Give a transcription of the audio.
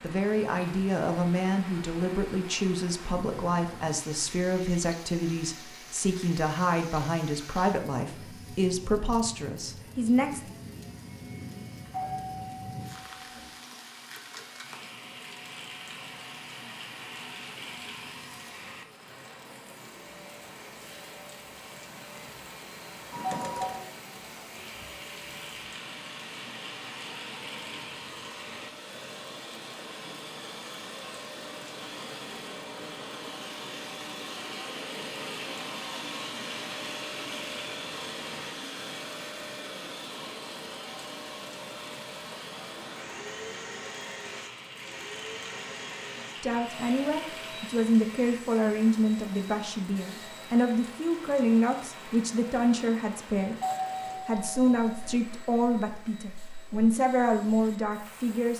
The very idea of a man who deliberately chooses public life as the sphere of his activities, seeking to hide behind his private life, is preposterous. He's next. Doubt anyway, it was in the careful arrangement of the bushy beard, and of the few curling locks which the tonsure had spared, had soon outstripped all but Peter, when several more dark figures